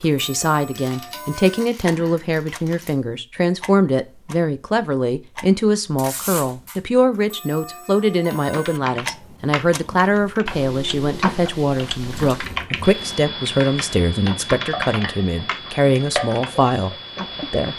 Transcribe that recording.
Here she sighed again, and taking a tendril of hair between her fingers, transformed it, very cleverly, into a small curl. The pure, rich notes floated in at my open lattice, and I heard the clatter of her pail as she went to fetch water from the brook. A quick step was heard on the stairs, and Inspector Cutting came in, carrying a small file. There,